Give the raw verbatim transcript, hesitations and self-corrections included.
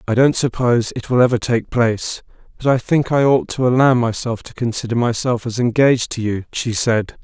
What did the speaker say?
I don't suppose it will ever take place, but I think I ought to allow myself to consider myself as engaged to you, she said.